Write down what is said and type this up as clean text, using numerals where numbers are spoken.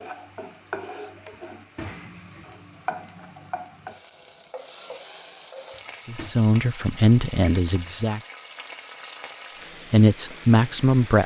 The cylinder from end to end is exact, and its maximum breadth